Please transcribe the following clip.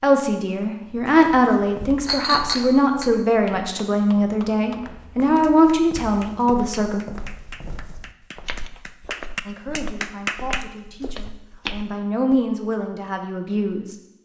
"Elsie, dear, your Aunt Adelaide thinks perhaps you were not so very much to blame the other day, and now I want you to tell me all the circumstances. I encourage you to find fault with your teacher. I am by no means willing to have you abused."